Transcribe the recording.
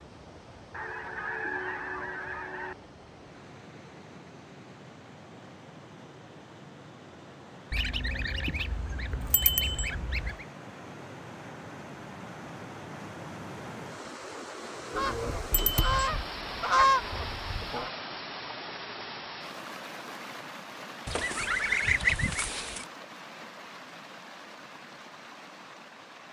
(no speech)